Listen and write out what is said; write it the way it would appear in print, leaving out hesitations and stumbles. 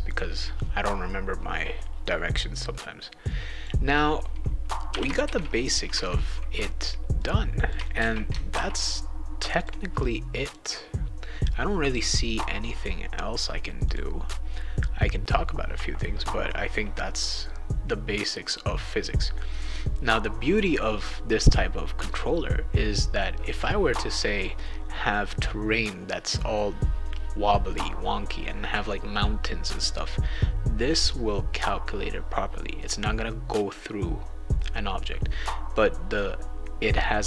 because I don't remember my directions sometimes. Now we got the basics of it done, and that's technically it. I don't really see anything else I can do. I can talk about a few things, but I think that's the basics of physics. Now the beauty of this type of controller is that if I were to say have terrain that's all wobbly, wonky, and have like mountains and stuff, this will calculate it properly. It's not gonna go through an object, but it has